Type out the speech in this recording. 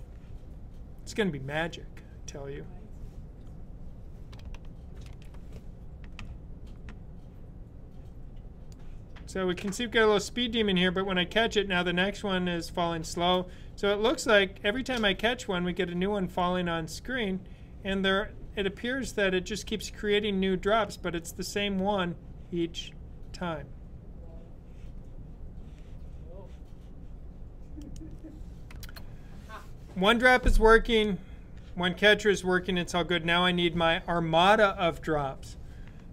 It's going to be magic, I tell you. So we can see we've got a little speed demon here, but when I catch it, now the next one is falling slow. So it looks like every time I catch one, we get a new one falling on screen. And it appears that it just keeps creating new drops, but it's the same one each time. One drop is working. One catcher is working. It's all good. Now I need my armada of drops.